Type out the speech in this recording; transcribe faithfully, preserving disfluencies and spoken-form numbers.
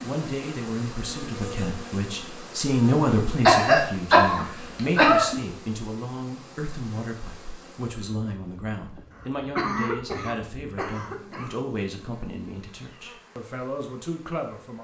One day they were in pursuit of a cat, which, seeing no other place of refuge near, made her escape into a long earthen water pipe, which was lying on the ground. In my younger days I had a favourite dog, which always accompanied me into church. The fellows were too clever for my